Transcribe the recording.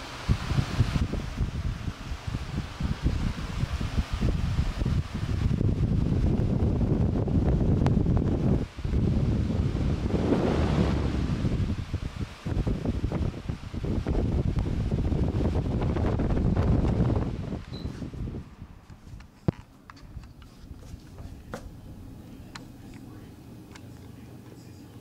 (no speech)